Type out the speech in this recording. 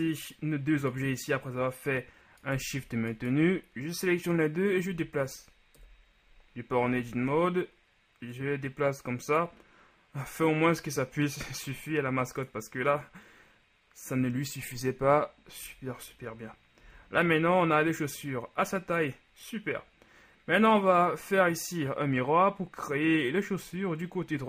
nos deux objets ici après avoir fait un shift maintenu. Je sélectionne les deux et je déplace. Je pars en edit mode, je les déplace comme ça, afin au moins que ça puisse suffire à la mascotte, parce que là, ça ne lui suffisait pas. Super bien. Là maintenant, on a des chaussures à sa taille, super. Maintenant, on va faire ici un miroir pour créer les chaussures du côté droit.